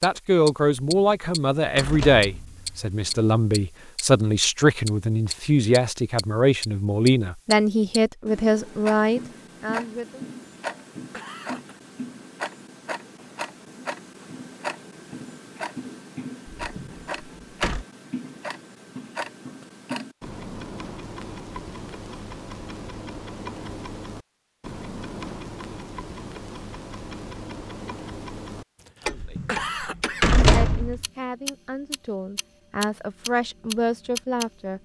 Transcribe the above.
"That girl grows more like her mother every day," said Mr. Lumbey, suddenly stricken with an enthusiastic admiration of Morlina. Then he hit with his right and with in a scathing undertone as a fresh burst of laughter